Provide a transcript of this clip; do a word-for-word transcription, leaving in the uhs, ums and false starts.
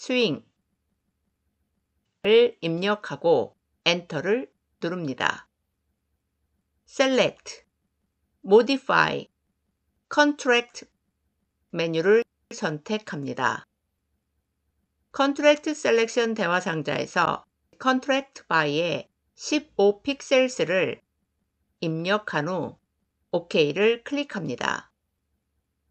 swing을 입력하고 엔터를 누릅니다. select, modify, contract 메뉴를 선택합니다. Contract Selection 대화 상자에서 Contract by에 십오 픽셀스를 입력한 후 OK를 클릭합니다.